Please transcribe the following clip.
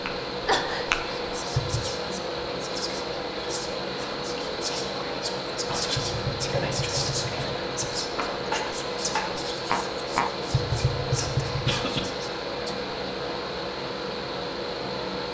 (no speech)